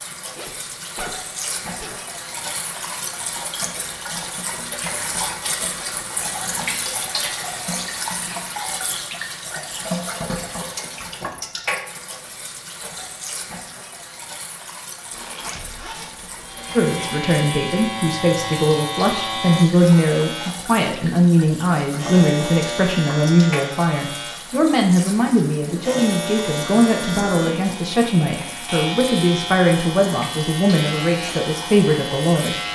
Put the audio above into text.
Courage, returned David, whose face gave a little flush, and whose ordinary quiet and unmeaning eyes glimmered with an expression of unusual fire. Your men have reminded me of the children of Jacob going out to battle against the Shechemites, for wickedly aspiring to wedlock with a woman of a race that was favored of the Lord.